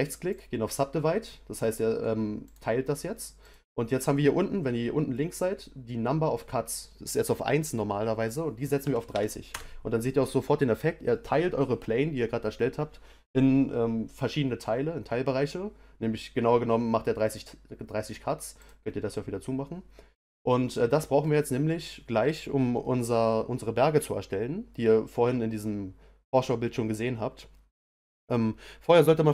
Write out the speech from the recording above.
Rechtsklick, gehen auf Subdivide, das heißt, er teilt das jetzt. Und jetzt haben wir hier unten, wenn ihr hier unten links seid, die Number of Cuts. Das ist jetzt auf 1 normalerweise und die setzen wir auf 30. Und dann seht ihr auch sofort den Effekt, ihr teilt eure Plane, die ihr gerade erstellt habt, in verschiedene Teile, in Teilbereiche. Nämlich genauer genommen macht er 30 Cuts. Könnt ihr das ja auch wieder zumachen. Und das brauchen wir jetzt nämlich gleich, um unsere Berge zu erstellen, die ihr vorhin in diesem Vorschaubild schon gesehen habt. Vorher sollte man